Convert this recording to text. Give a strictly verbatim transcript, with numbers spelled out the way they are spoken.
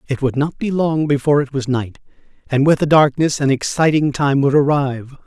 It would not be long before it was night, and with the darkness an exciting time would arrive,